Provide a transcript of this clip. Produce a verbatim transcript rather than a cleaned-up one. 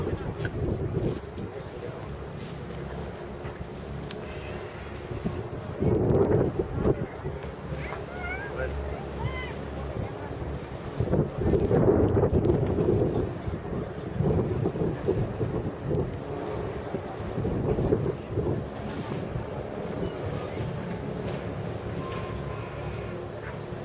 (no speech)